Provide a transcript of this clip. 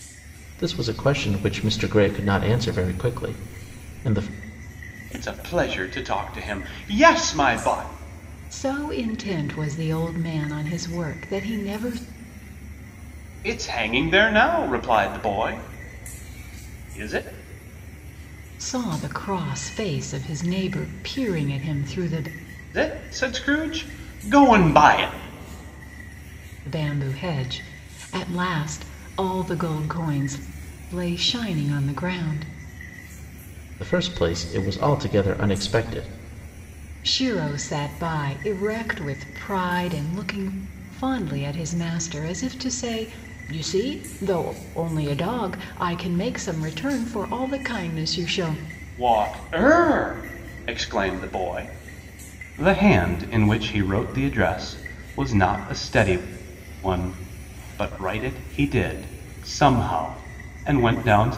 This was a question which Mr. Gray could not answer very quickly, and It's a pleasure to talk to him. Yes, my boy. So intent was the old man on his work that he never... It's hanging there now, replied the boy. Is it? Saw the cross face of his neighbor peering at him through the... Is it? Said Scrooge. Go and buy it. The bamboo hedge. At last, all the gold coins lay shining on the ground. In the first place, it was altogether unexpected. Shiro sat by, erect with pride and looking fondly at his master as if to say, "You see, though only a dog, I can make some return for all the kindness you show." "What? Exclaimed the boy. The hand in which he wrote the address was not a steady one, but write it he did, somehow, and went down